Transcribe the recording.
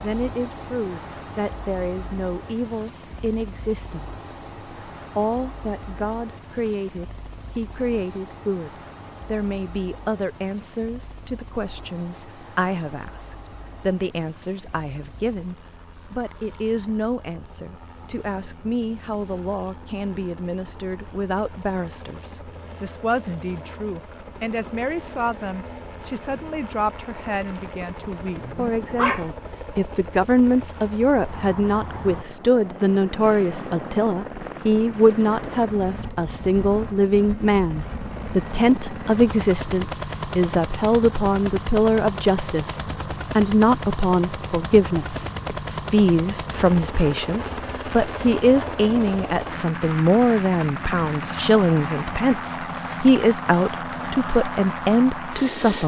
then it is proved that there is no evil in existence. All that God created, he created good. There may be other answers to the questions I have asked than the answers I have given, but it is no answer to ask me how the law can be administered without barristers. This was indeed true, and as Mary saw them, she suddenly dropped her head and began to weep. For example, if the governments of Europe had not withstood the notorious Attila, he would not have left a single living man. The tent of existence is upheld upon the pillar of justice, and not upon forgiveness. Fees from his patients, but he is aiming at something more than pounds, shillings, and pence. He is out to put an end to suffering.